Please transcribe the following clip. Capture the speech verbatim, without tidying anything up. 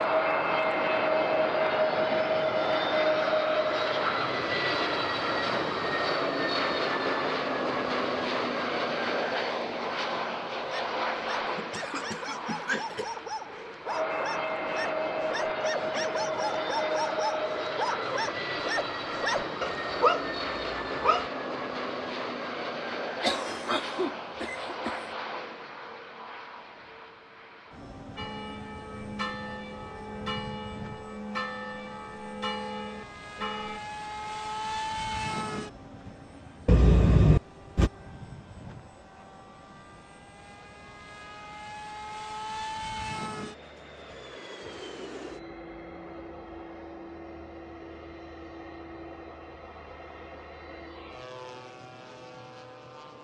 (no speech)